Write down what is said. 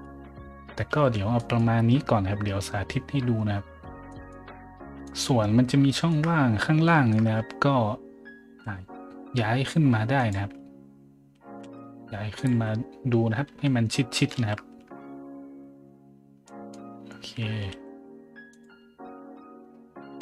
แต่ก็เดี๋ยวเอาประมาณนี้ก่อนครับเดี๋ยวสาธิตให้ดูนะครับส่วนมันจะมีช่องว่างข้างล่างนี่นะครับก็ย้ายขึ้นมาได้นะครับย้ายขึ้นมาดูนะครับให้มันชิดนะครับโอเค